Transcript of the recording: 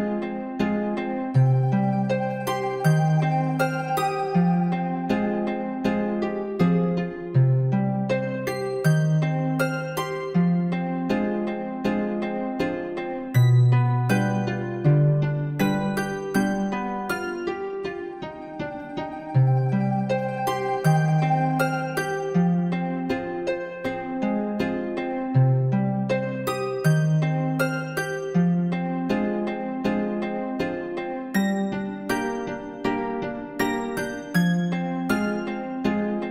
(no speech)